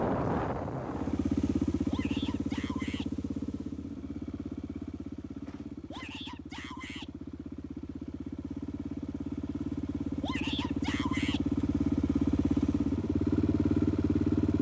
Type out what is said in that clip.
(no speech)